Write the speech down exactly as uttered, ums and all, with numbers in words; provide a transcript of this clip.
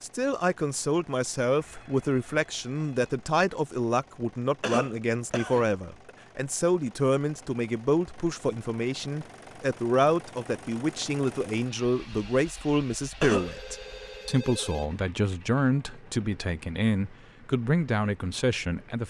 Still, I consoled myself with the reflection that the tide of ill luck would not run against me forever, and so determined to make a bold push for information at the route of that bewitching little angel, the graceful Missus Pirouette. Simple soul that just yearned to be taken in could bring down a concession at the